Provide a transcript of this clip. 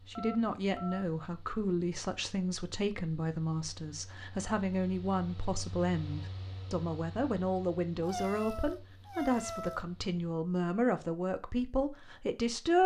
She did not yet know how coolly such things were taken by the masters, as having only one possible end: summer weather when all the windows are open, and as for the continual murmur of the work people, it disturbs